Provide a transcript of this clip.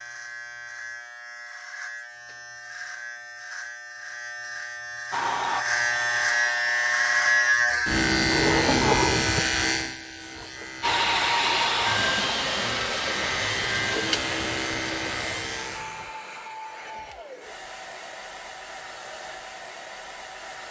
(no speech)